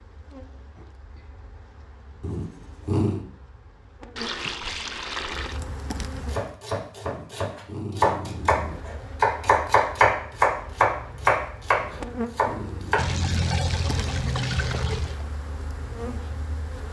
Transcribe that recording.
(no speech)